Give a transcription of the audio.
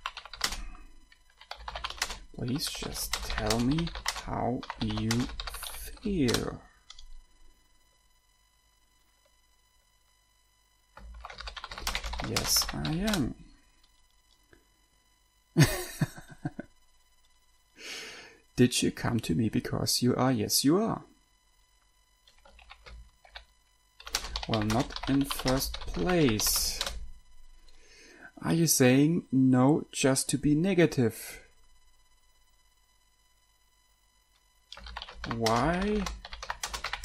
Please just tell me how you feel. Yes, I am. Did you come to me because you are? Yes, you are. Well, not in first place. Are you saying no just to be negative? Why